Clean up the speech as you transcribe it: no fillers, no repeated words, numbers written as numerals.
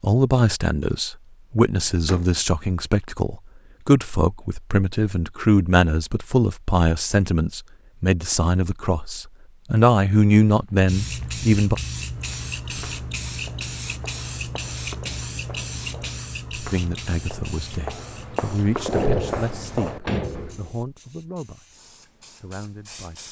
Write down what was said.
All the bystanders, witnesses of this shocking spectacle, good folk with primitive and crude manners but full of pious sentiments, made the sign of the cross, and I, who knew not then even by that Agatha was dead. But we reached a pitch less steep, the haunt of the roebuck, surrounded by